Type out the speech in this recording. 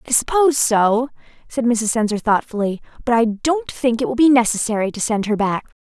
"I suppose so," said Mrs. Sensor thoughtfully, "but I don't think it will be necessary to send her back.